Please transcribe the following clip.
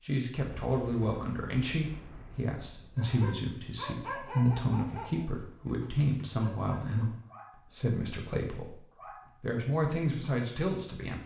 She's kept totally well under, ain't she? He asked as he resumed his seat, in the tone of a keeper who had tamed some wild animal. Said Mr. Claypole, "There's more things besides tills to be emptied.